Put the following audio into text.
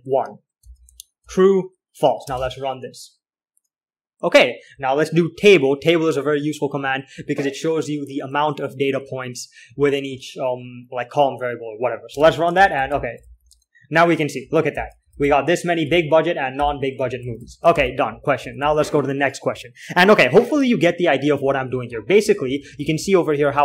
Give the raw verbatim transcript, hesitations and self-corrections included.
one. True, false. Now let's run this. Okay, now let's do table. Table is a very useful command because it shows you the amount of data points within each um like column variable or whatever. So let's run that, and okay, now we can see. Look at that. We got this many big budget and non-big budget movies. Okay, done. Question. Now let's go to the next question. And okay, hopefully you get the idea of what I'm doing here. Basically, you can see over here how